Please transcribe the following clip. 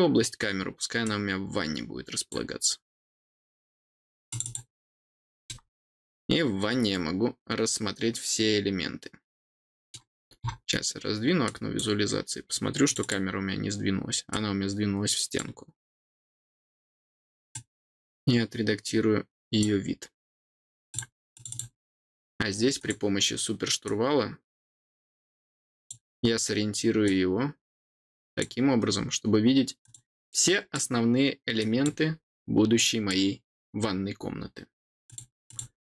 область камеру, пускай она у меня в ванне будет располагаться. И в ванне я могу рассмотреть все элементы. Сейчас я раздвину окно визуализации, посмотрю, что камера у меня не сдвинулась. Она у меня сдвинулась в стенку. И отредактирую ее вид. А здесь при помощи суперштурвала я сориентирую его таким образом, чтобы видеть все основные элементы будущей моей ванной комнаты.